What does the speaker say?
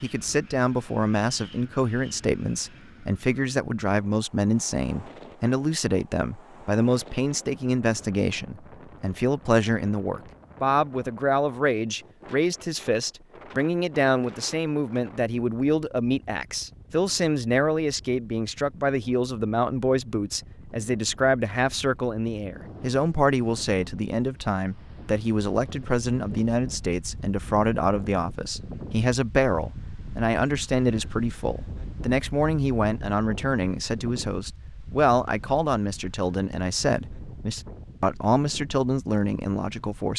He could sit down before a mass of incoherent statements and figures that would drive most men insane, and elucidate them by the most painstaking investigation, and feel a pleasure in the work. Bob, with a growl of rage, raised his fist, bringing it down with the same movement that he would wield a meat axe. Phil Simms narrowly escaped being struck by the heels of the Mountain Boys' boots as they described a half-circle in the air. His own party will say to the end of time that he was elected President of the United States and defrauded out of the office. He has a barrel, and I understand it is pretty full. The next morning he went, and on returning, said to his host, "Well, I called on Mr. Tilden, and I said, about all Mr. Tilden's learning and logical foresight.